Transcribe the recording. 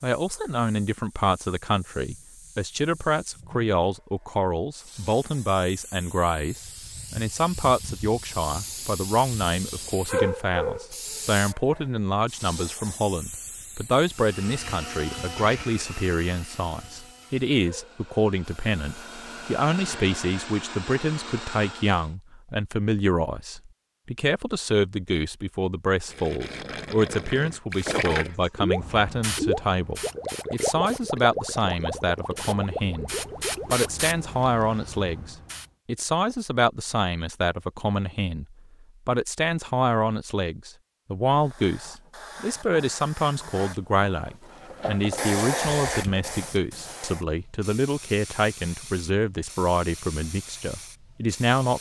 They are also known in different parts of the country as chitterprats, creoles or corals, Bolton bays and greys, and in some parts of Yorkshire by the wrong name of Corsican fowls. They are imported in large numbers from Holland, but those bred in this country are greatly superior in size. It is, according to Pennant, the only species which the Britons could take young and familiarise. Be careful to serve the goose before the breast falls, or its appearance will be spoiled by coming flattened to table. Its size is about the same as that of a common hen, but it stands higher on its legs. The wild goose. This bird is sometimes called the greylag, and is the original of the domestic goose, possibly to the little care taken to preserve this variety from admixture. It is now not